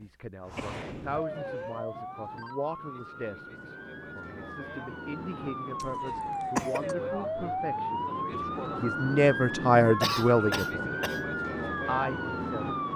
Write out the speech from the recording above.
These canals run thousands of miles across waterless deserts, forming a system indicating a purpose to wonderful perfection. He is never tired of dwelling upon it. I myself